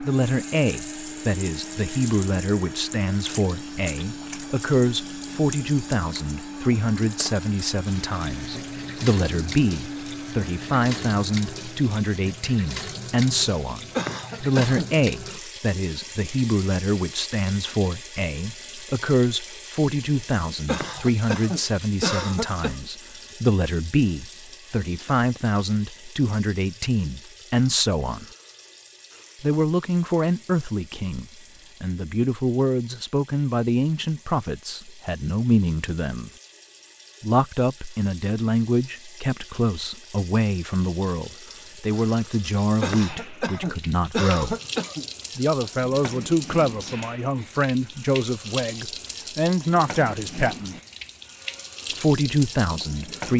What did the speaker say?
The letter A, that is, the Hebrew letter which stands for A, occurs 42,377 times, the letter B 35,218, and so on. The letter A, that is, the Hebrew letter which stands for A, occurs 42,377 times, the letter B 35,218, and so on. They were looking for an earthly king, and the beautiful words spoken by the ancient prophets had no meaning to them. Locked up in a dead language, kept close, away from the world, they were like the jar of wheat which could not grow. The other fellows were too clever for my young friend, Joseph Wegg, and knocked out his patent. 42,377